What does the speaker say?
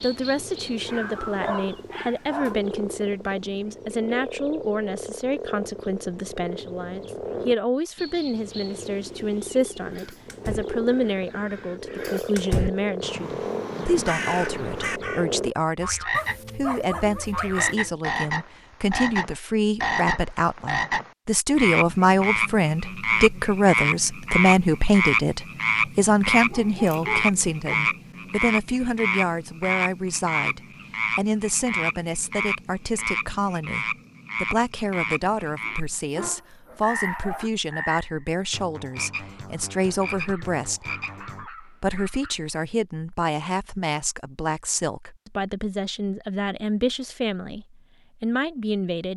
though the restitution of the Palatinate had ever been considered by James as a natural or necessary consequence of the Spanish alliance, he had always forbidden his ministers to insist on it as a preliminary article to the conclusion of the marriage treaty. "Please don't alter it," urged the artist, who, advancing to his easel again, continued the free, rapid outline. "The studio of my old friend, Dick Carruthers, the man who painted it, is on Campden Hill, Kensington, within a few hundred yards of where I reside, and in the center of an aesthetic artistic colony. The black hair of the daughter of Perseus falls in profusion about her bare shoulders and strays over her breast, but her features are hidden by a half-mask of black silk. By the possessions of that ambitious family, and might be invaded